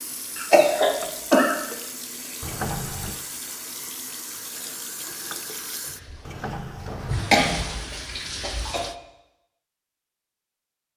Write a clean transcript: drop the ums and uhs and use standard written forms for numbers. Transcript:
(no speech)